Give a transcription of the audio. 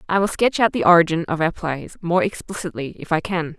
I will sketch out the origin of our plays more explicitly if I can.